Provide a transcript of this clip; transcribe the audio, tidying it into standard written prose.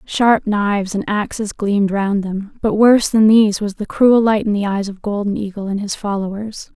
Sharp knives and axes gleamed round them, but worse than these was the cruel light in the eyes of Golden Eagle and his followers.